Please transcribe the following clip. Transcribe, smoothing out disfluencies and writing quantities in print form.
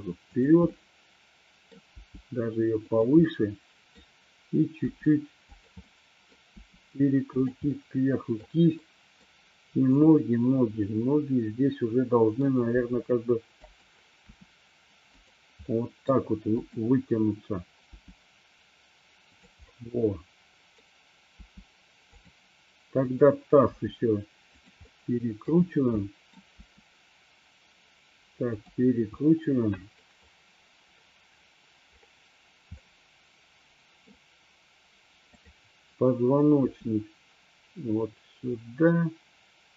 вперед, даже ее повыше, и чуть-чуть перекрутить кверху кисть, и ноги здесь уже должны, наверное, как бы вот так вот вытянуться. Вот. Тогда таз еще перекручиваем. Так, перекручиваем. Позвоночник вот сюда.